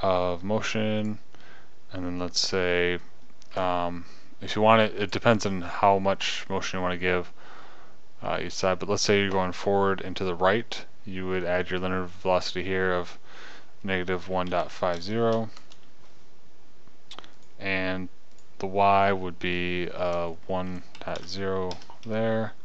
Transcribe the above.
of motion, and then let's say if you want it depends on how much motion you want to give each side, but let's say you're going forward and to the right, you would add your linear velocity here of -1.50, and the y would be 1.0 there.